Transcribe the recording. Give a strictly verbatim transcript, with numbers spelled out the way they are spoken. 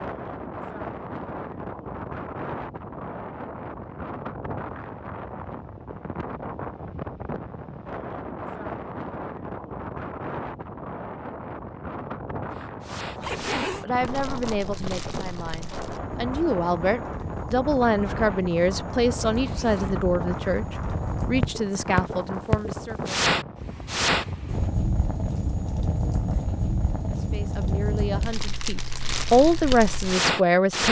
But I have never been able to make up my mind. And you, Albert, double line of carbineers placed on each side of the door of the church, reached to the scaffold and formed a circle. A space of nearly a hundred feet. All the rest of the square was